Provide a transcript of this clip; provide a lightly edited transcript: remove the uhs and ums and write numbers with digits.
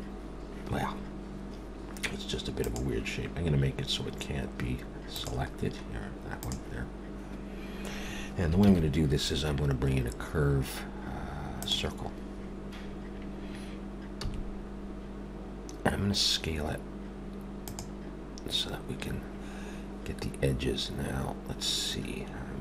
Well, it's just a bit of a weird shape. I'm going to make it so it can't be selected here, that one there. And the way I'm going to do this is I'm going to bring in a curve circle. And I'm going to scale it so that we can get the edges. Now, let's see.